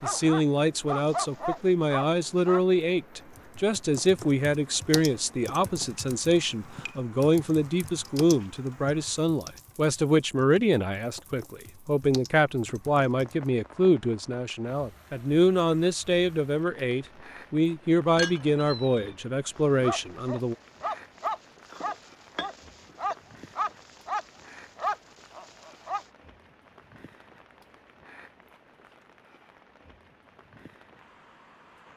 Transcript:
The ceiling lights went out so quickly my eyes literally ached, just as if we had experienced the opposite sensation of going from the deepest gloom to the brightest sunlight. West of which meridian? I asked quickly, hoping the captain's reply might give me a clue to its nationality. At noon on this day of November 8, we hereby begin our voyage of exploration under the